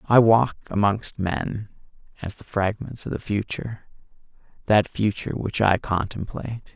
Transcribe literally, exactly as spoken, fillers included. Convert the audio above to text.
I walk amongst men as the fragments of the future, that future which I contemplate.